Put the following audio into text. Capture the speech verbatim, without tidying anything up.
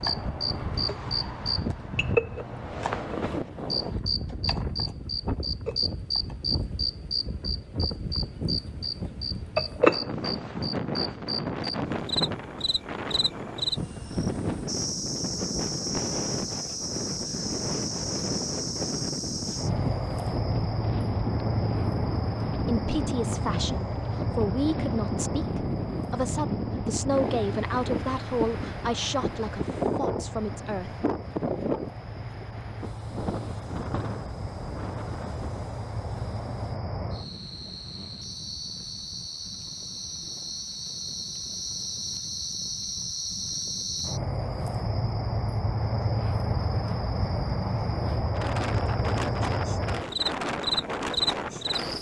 In piteous fashion, for we could not speak, of a sudden the snow gave, and out of that hole I shot like a fox from its earth.